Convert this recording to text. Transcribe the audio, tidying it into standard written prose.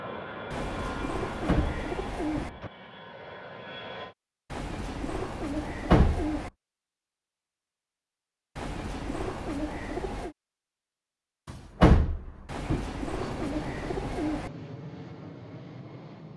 (no speech)